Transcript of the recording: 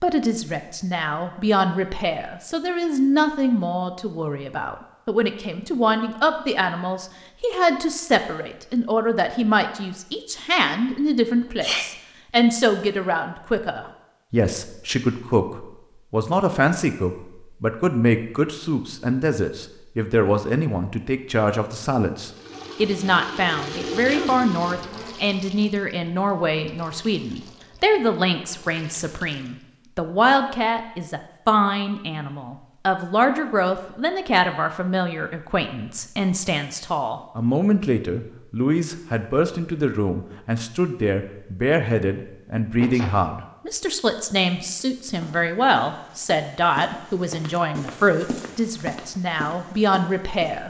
But it is wrecked now, beyond repair, so there is nothing more to worry about. But when it came to winding up the animals, he had to separate in order that he might use each hand in a different place, and so get around quicker. Yes, she could cook. Was not a fancy cook, but could make good soups and desserts if there was anyone to take charge of the salads. It is not found very far north, and neither in Norway nor Sweden. There the lynx reigns supreme. The wildcat is a fine animal, of larger growth than the cat of our familiar acquaintance, and stands tall. A moment later, Louise had burst into the room and stood there bareheaded and breathing hard. Mr. Split's name suits him very well, said Dot, who was enjoying the fruit. It is wrecked now, beyond repair,